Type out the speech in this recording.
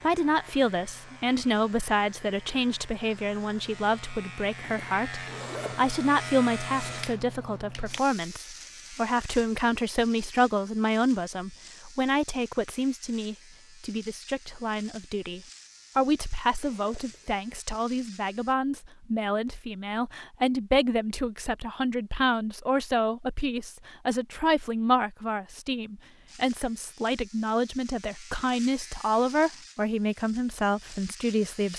I did not feel this, and know, besides, that a changed behavior in one she loved would break her heart, I should not feel my task so difficult of performance, or have to encounter so many struggles in my own bosom, when I take what seems to me to be the strict line of duty. Are we to pass a vote of thanks to all these vagabonds, male and female, and beg them to accept 100 pounds or so apiece as a trifling mark of our esteem, and some slight acknowledgment of their kindness to Oliver? Or he may come himself and studiously